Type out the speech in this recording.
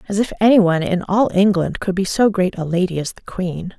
as if anyone in all England could be so great a lady as the Queen.